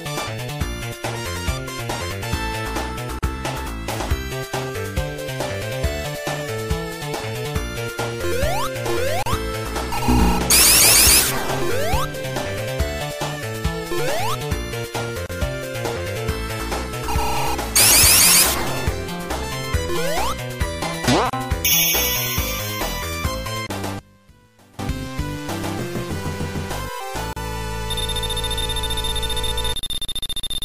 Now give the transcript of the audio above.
(no speech)